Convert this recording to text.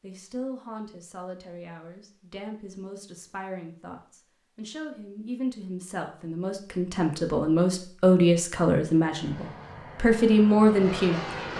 They still haunt his solitary hours, damp his most aspiring thoughts, and show him, even to himself, in the most contemptible and most odious colors imaginable. Perfidy more than puny,